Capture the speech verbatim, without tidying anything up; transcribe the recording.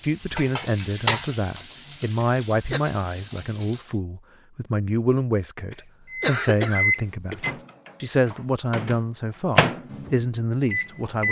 dispute between us ended, after that, in my wiping my eyes like an old fool with my new woolen waistcoat and saying I would think about it. She says that what I have done so far isn't in the least what I would